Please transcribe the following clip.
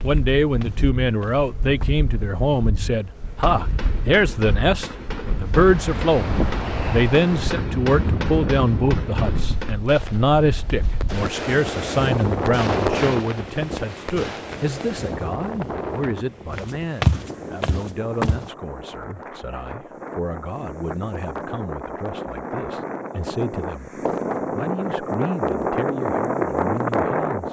One day when the two men were out, they came to their home and said, "Ha, there's the nest, but the birds are flown." They then set to work to pull down both the huts, and left not a stick, nor scarce a sign on the ground to show where the tents had stood. "Is this a god, or is it but a man?" "Have no doubt on that score, sir," said I, "for a god would not have come with a dress like this, and say to them, 'Why do you scream and tear your hair and wring your hands?